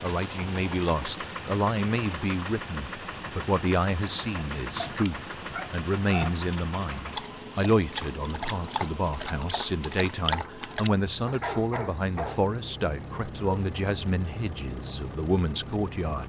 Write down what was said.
A writing may be lost, a lie may be written, but what the eye has seen is truth and remains in the mind. I loitered on the path to the bath-house in the daytime, and when the sun had fallen behind the forest I crept along the jasmine hedges of the women's courtyard,